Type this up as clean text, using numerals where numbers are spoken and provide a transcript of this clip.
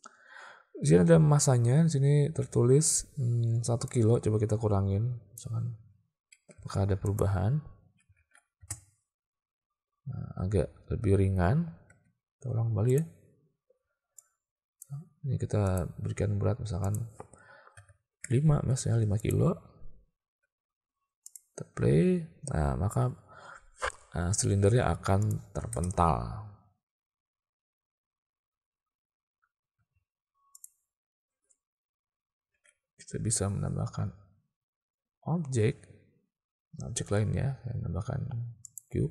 Di sini ada masanya, di sini tertulis 1 kilo. Coba kita kurangin, misalkan apakah ada perubahan. Nah, agak lebih ringan. Kita ulang kembali ya. Ini kita berikan berat misalkan 5, misalnya 5 kilo. Kita play. Nah, maka silindernya akan terpental. Kita bisa menambahkan objek lainnya, menambahkan cube.